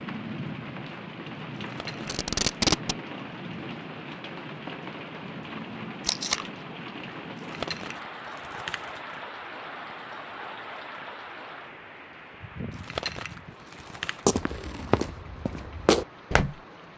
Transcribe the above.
(no speech)